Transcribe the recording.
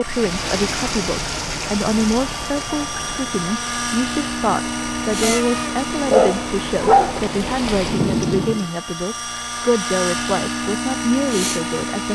appearance of a copybook, and on a more careful scrutiny, Eustace thought that there was ample evidence to show that the handwriting at the beginning of the book, good though it was not nearly so good as the